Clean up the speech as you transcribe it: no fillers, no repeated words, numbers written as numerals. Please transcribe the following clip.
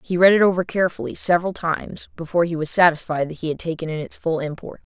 He read it over carefully several times before he was satisfied that he had taken in its full import.